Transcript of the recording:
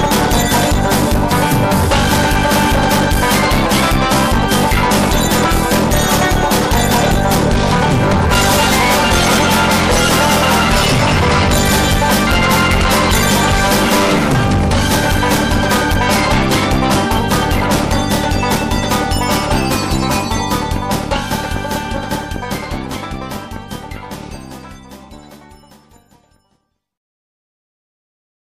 (no speech)